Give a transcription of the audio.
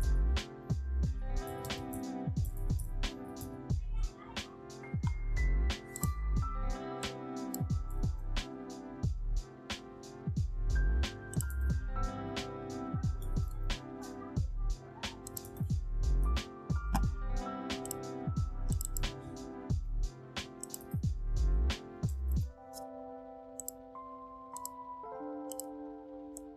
(no speech)